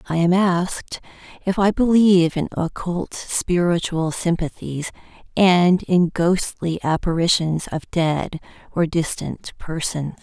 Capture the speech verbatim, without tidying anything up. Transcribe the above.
I am asked if I believe in occult spiritual sympathies and in ghostly apparitions of dead or distant persons.